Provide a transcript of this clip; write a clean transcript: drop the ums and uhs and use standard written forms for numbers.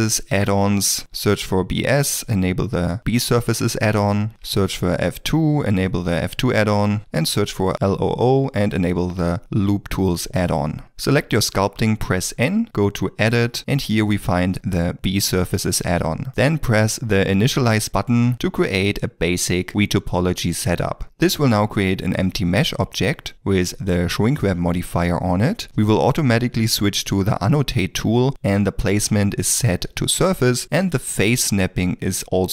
add-ons, search for BS, enable the B surfaces add-on, search for F2, enable the F2 add-on, and search for LOO and enable the Loop Tools add-on. Select your sculpting, press N, go to Edit, and here we find the B surfaces add-on. Then press the Initialize button to create a basic retopology setup. This will now create an empty mesh object with the shrink wrap modifier on it. We will automatically switch to the Annotate tool, and the placement is set to surface, and the face snapping is also